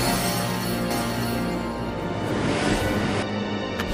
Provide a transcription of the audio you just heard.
(no speech)